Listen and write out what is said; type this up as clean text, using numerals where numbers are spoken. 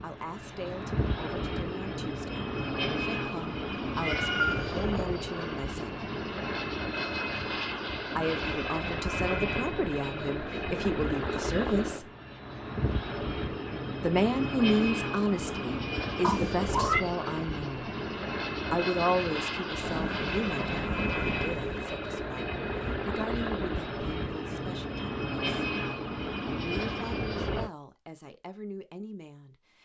I'll ask Dale to come over to dinner on Tuesday, and if he'll come, I'll explain the whole matter to him myself. I have even offered to settle the property on him if he will leave the service. The man who means honesty is the best swell I know. I would always keep a cell for you, my darling, if I did, said the survivor, regarding her with that painful, special tenderness. I knew your father as well as I ever knew any man,